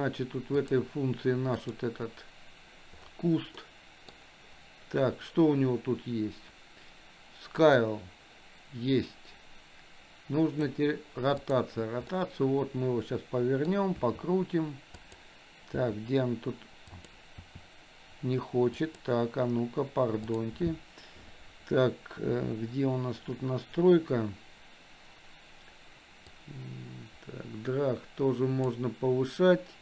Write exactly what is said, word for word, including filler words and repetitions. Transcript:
Значит, тут в этой функции наш вот этот куст. Так, что у него тут есть? Scale есть. Нужно теперь ротация. Ротацию вот мы его сейчас повернем, покрутим. Так, где он тут не хочет? Так, а ну-ка, пардоньте. Так, где у нас тут настройка? Так, драг тоже можно повышать